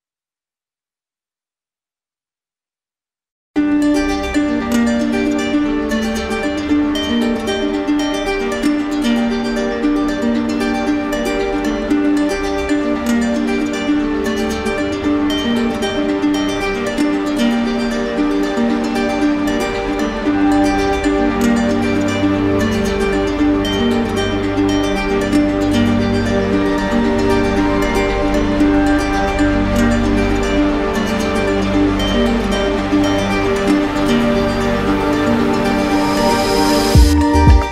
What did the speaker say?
(no speech)